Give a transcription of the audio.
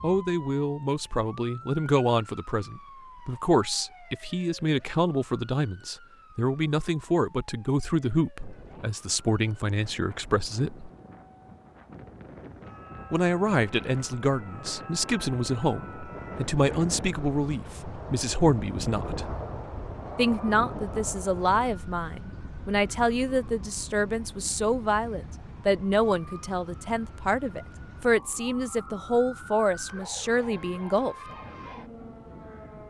Oh, they will, most probably, let him go on for the present. But of course, if he is made accountable for the diamonds, there will be nothing for it but to go through the hoop, as the sporting financier expresses it. When I arrived at Ensley Gardens, Miss Gibson was at home, and to my unspeakable relief, Mrs. Hornby was not. Think not that this is a lie of mine, when I tell you that the disturbance was so violent that no one could tell the 10th part of it, for it seemed as if the whole forest must surely be engulfed.